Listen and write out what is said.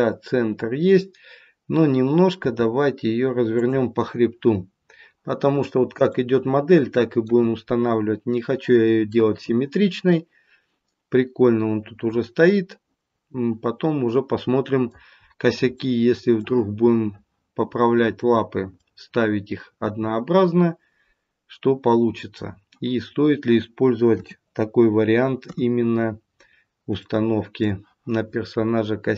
Да, центр есть, но немножко давайте ее развернем по хребту. Потому что вот как идет модель, так и будем устанавливать. Не хочу я ее делать симметричной. Прикольно он тут уже стоит. Потом уже посмотрим косяки, если вдруг будем поправлять лапы, ставить их однообразно, что получится. И стоит ли использовать такой вариант именно установки на персонажа косяки.